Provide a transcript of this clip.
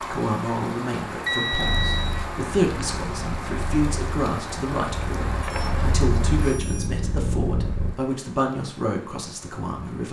However, all remain but for a pause. The 3rd Wisconsin threw fields of grass to the right of the river until the 2 regiments met at the ford by which the Banos Road crosses the Coamo River.